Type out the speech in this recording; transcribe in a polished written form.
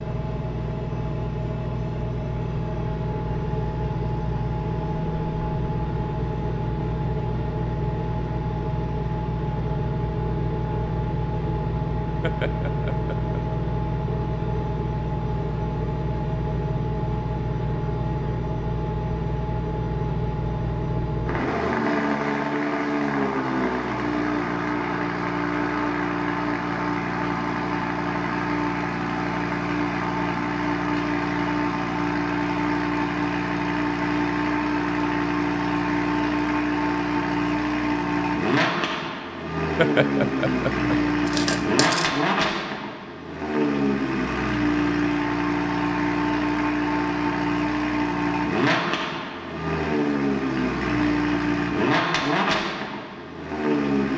(no speech)